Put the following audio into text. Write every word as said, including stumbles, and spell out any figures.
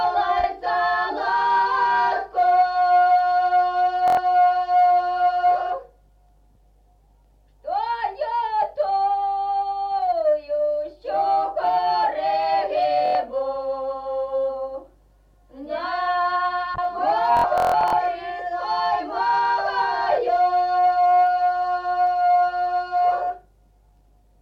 (no speech)